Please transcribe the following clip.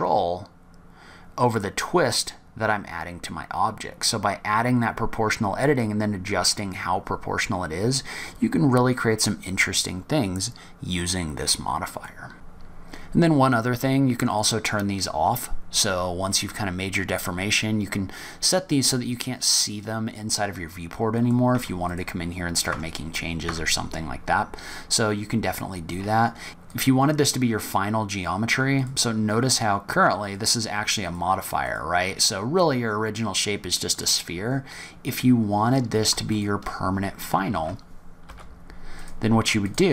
control over the twist that I'm adding to my object. So by adding that proportional editing and then adjusting how proportional it is, you can really create some interesting things using this modifier. And then one other thing, you can also turn these off. So once you've kind of made your deformation, you can set these so that you can't see them inside of your viewport anymore if you wanted to come in here and start making changes or something like that. So you can definitely do that. If you wanted this to be your final geometry, so notice how currently this is actually a modifier, right? So really your original shape is just a sphere. If you wanted this to be your permanent final, then what you would do